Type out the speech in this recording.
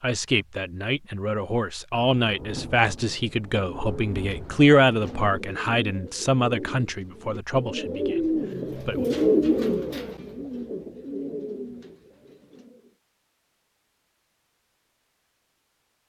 I escaped that night and rode a horse all night as fast as he could go, hoping to get clear out of the park and hide in some other country before the trouble should begin. But